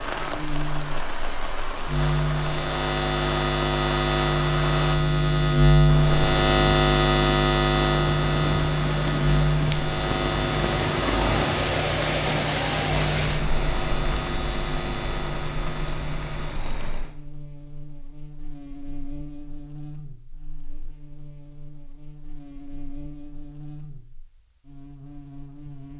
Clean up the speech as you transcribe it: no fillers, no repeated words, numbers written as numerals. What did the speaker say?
(no speech)